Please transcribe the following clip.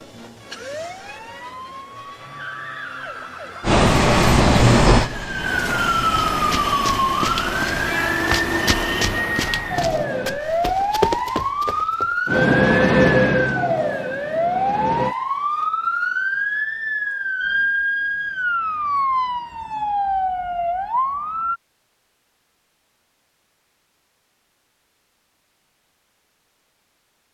(no speech)